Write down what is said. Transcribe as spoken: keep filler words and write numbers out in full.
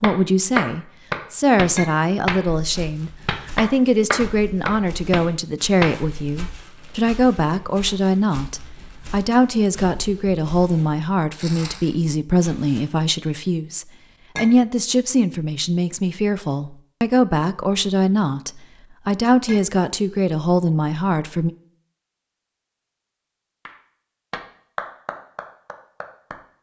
What would you say? Sir, said I, a little ashamed, I think it is too great an honour to go into the chariot with you. Should I go back, or should I not? I doubt he has got too great a hold in my heart for me to be easy presently, if I should refuse. And yet this gipsy information makes me fearful. Should I go back, or should I not? I doubt he has got too great a hold in my heart for me.